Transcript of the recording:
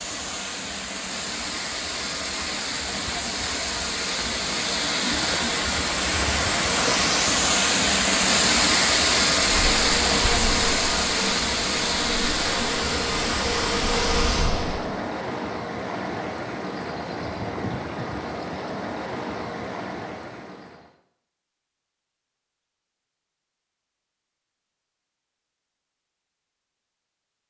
(no speech)